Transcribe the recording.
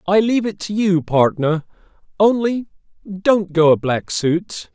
I leave it to you, partner. Only don't go a black suit.